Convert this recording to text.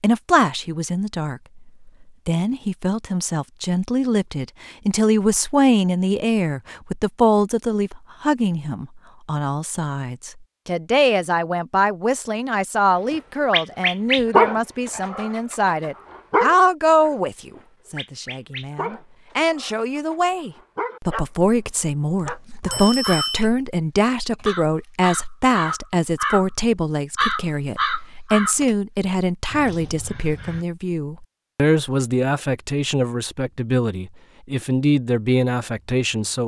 In a flash he was in the dark. Then he felt himself gently lifted until he was swaying in the air with the folds of the leaf hugging him on all sides. Today as I went by whistling, I saw a leaf curled and knew there must be something inside it. I'll go with you, said the Shaggy Man, and show you the way. But before he could say more, the phonograph turned and dashed up the road as fast as its 4 table legs could carry it, and soon it had entirely disappeared from their view. Theirs was the affectation of respectability, if indeed there be an affectation so